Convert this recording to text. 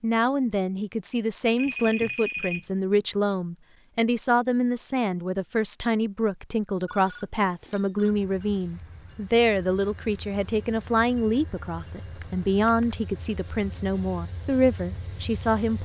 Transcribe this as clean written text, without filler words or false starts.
Now and then he could see the same slender footprints in the rich loam, and he saw them in the sand where the first tiny brook tinkled across the path from a gloomy ravine. There the little creature had taken a flying leap across it, and beyond he could see the prince no more. The river, she saw him